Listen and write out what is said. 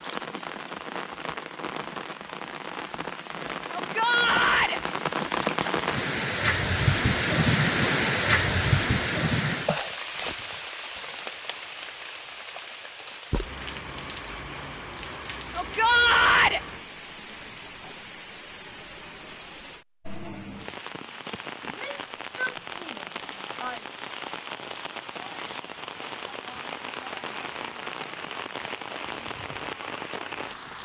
(no speech)